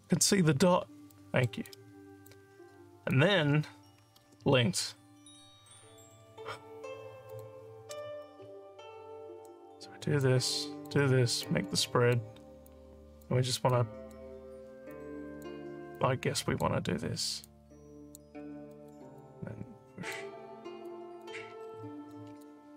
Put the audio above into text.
I can see the dot. Thank you. And then links. So I do this, make the spread. And we just want to, I guess we want to do this. And push.